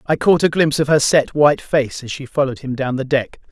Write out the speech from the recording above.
I caught a glimpse of her set white face as she followed him down the deck,